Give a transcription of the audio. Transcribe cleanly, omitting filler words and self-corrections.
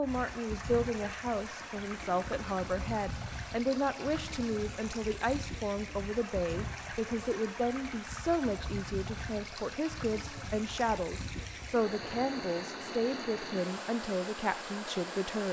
Martin was building a house for himself at Harbour Head, and did not wish to move until the ice formed over the bay, because it would then be so much easier to transport his goods and chattels, so the Campbells stayed with him until the captain should return.